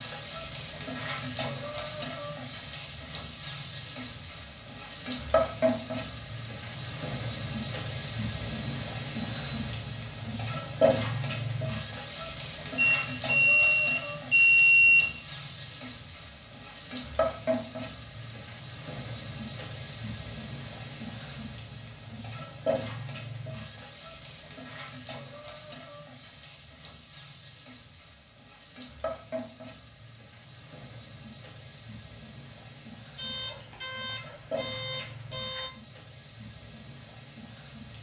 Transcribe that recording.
(no speech)